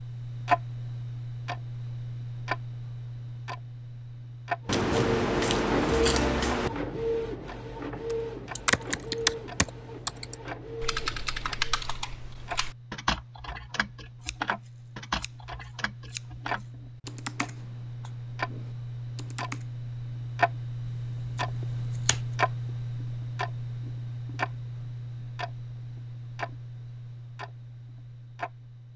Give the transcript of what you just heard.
(no speech)